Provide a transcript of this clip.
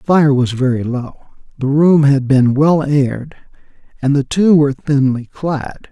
Fire was very low. The room had been well aired, and the two were thinly clad.